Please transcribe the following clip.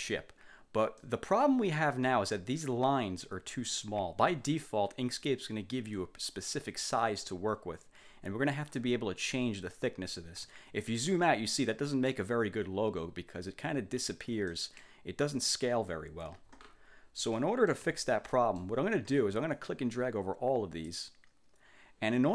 ship. But the problem we have now is that these lines are too small. By default, Inkscape's going to give you a specific size to work with, and we're going to have to be able to change the thickness of this. If you zoom out, you see that doesn't make a very good logo because it kind of disappears. It doesn't scale very well. So in order to fix that problem, what I'm going to do is I'm going to click and drag over all of these, and in order